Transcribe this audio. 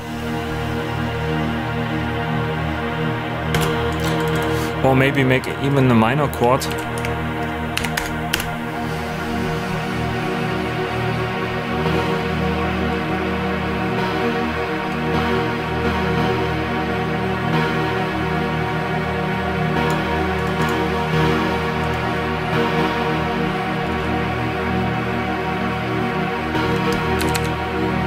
Or maybe make even a minor chord.